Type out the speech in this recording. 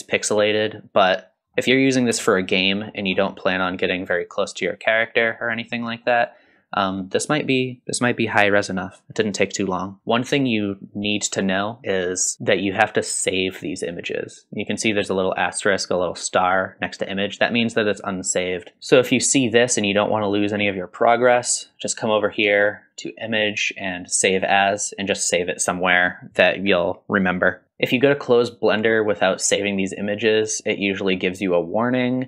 pixelated, but if you're using this for a game and you don't plan on getting very close to your character or anything like that, this might be high res enough. It didn't take too long. One thing you need to know is that you have to save these images. You can see there's a little asterisk, a little star next to image. That means that it's unsaved. So if you see this and you don't want to lose any of your progress, just come over here to image and save as, and just save it somewhere that you'll remember. If you go to close Blender without saving these images, it usually gives you a warning